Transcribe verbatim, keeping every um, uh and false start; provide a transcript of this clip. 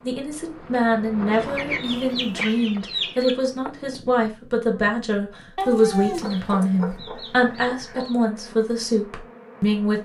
The innocent man never even dreamed that it was not his wife but the badger who was waiting upon him, and asked at once for the soup, being with